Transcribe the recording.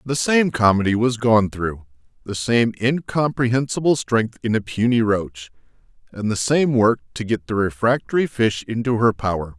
The same comedy was gone through, the same incomprehensible strength in a puny roach, and the same work to get the refractory fish into her power.